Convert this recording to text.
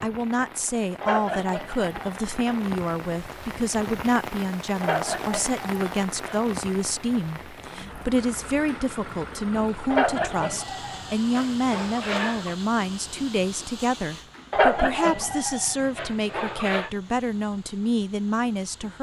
I will not say all that I could of the family you are with, because I would not be ungenerous or set you against those you esteem. But it is very difficult to know whom to trust, and young men never know their minds 2 days together. But perhaps this has served to make her character better known to me than mine is to her.